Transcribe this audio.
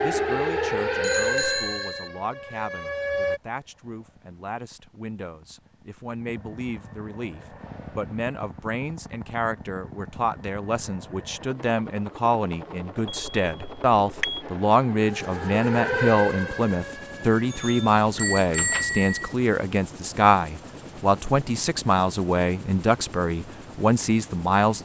This early church and early school was a log cabin with a thatched roof and latticed windows, if one may believe the relief, but men of brains and character were taught there lessons which stood them and the colony in good stead. South, the long ridge of Manamet Hill in Plymouth, 33 miles away, stands clear against the sky, while 26 miles away in Duxbury one sees the miles